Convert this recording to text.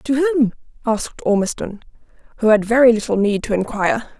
"To whom?" asked Ormiston, who had very little need to inquire,